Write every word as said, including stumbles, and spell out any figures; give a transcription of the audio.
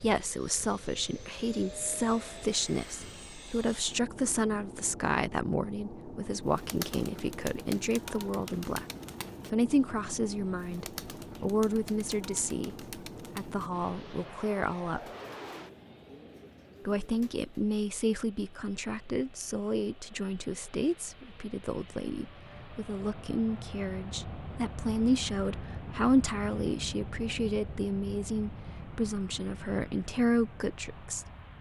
Yes, it was selfish and hating selfishness. He would have struck the sun out of the sky that morning with his walking cane if he could, and draped the world in black. If anything crosses your mind, a word with Mister Deci at the hall will clear all up. Do I think it may safely be contracted solely to join two estates? Repeated the old lady, with a look and carriage that plainly showed how entirely she appreciated the amazing presumption of her interrogatrix.